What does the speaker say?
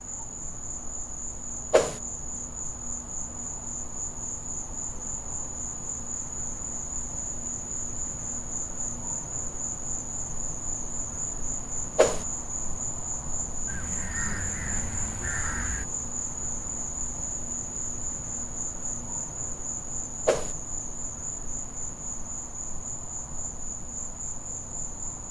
(no speech)